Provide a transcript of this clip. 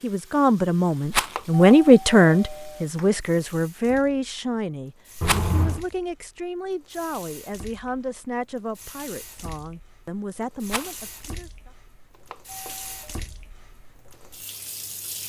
He was gone but a moment, and when he returned, his whiskers were very shiny. He was looking extremely jolly as he hummed a snatch of a pirate song. And was at the moment of Peter's